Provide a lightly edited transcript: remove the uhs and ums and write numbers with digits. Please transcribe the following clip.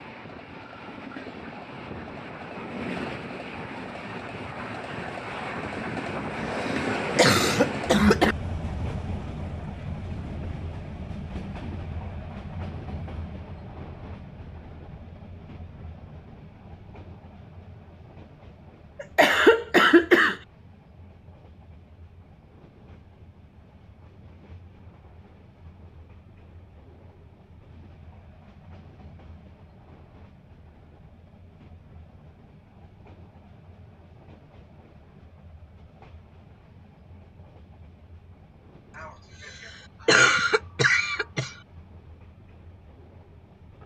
(no speech)